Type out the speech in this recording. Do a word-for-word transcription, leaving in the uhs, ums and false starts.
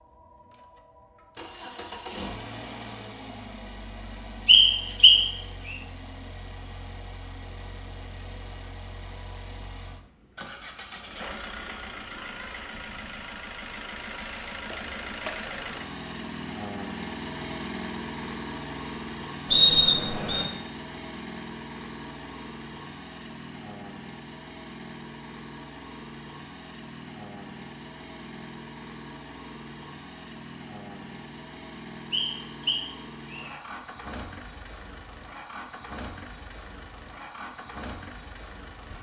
(no speech)